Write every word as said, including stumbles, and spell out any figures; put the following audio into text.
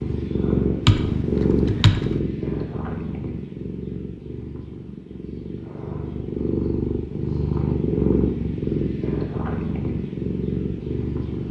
(no speech)